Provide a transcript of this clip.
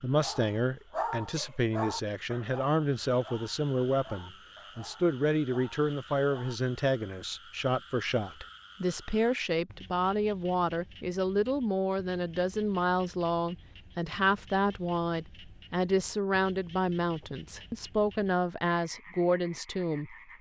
The mustanger, anticipating this action, had armed himself with a similar weapon, and stood ready to return the fire of his antagonist, shot for shot. This pear-shaped body of water is a little more than 12 miles long and half that wide, and is surrounded by mountains, spoken of as Gordon's Tomb,